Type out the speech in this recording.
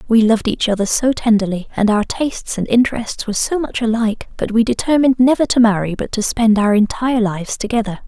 We loved each other so tenderly, and our tastes and interests were so much alike that we determined never to marry but to spend our entire lives together.